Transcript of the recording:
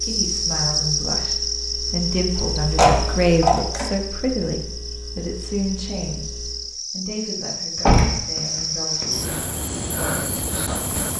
Kitty smiled and blushed, and dimpled under that grave look so prettily that it soon changed, and David let her go there and indulge herself.